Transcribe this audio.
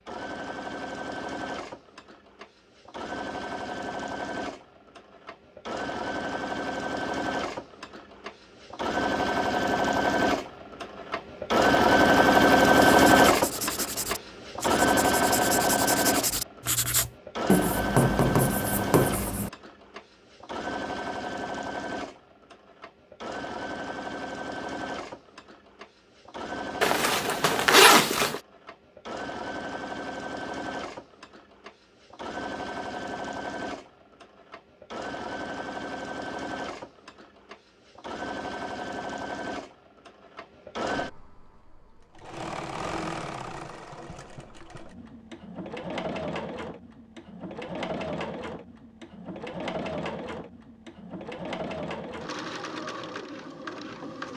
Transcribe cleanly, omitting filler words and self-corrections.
(no speech)